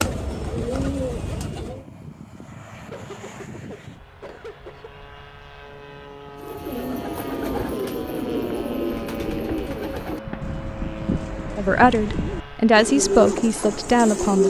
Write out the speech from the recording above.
Never uttered, and as he spoke he slipped down upon the